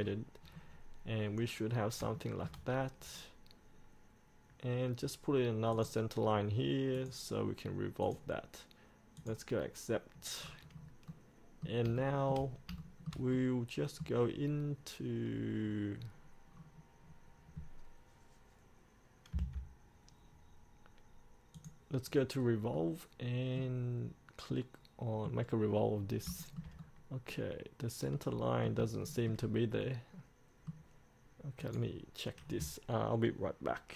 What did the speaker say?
and we should have something like that. And just put in another center line here so we can revolve that. Let's go accept. And now we'll just go into let's go to revolve and click on make a revolve of this. Okay, the center line doesn't seem to be there. Okay, let me check this. I'll be right back.